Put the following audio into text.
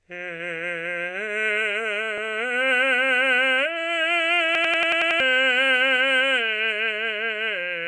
(no speech)